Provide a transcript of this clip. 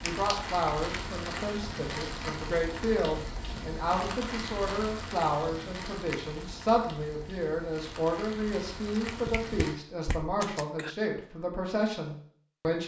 and brought flowers from the first thickets of the great field, and out of the disorder of flowers and provisions suddenly appeared as orderly a scheme for the feast as the marshal had shaped for the procession.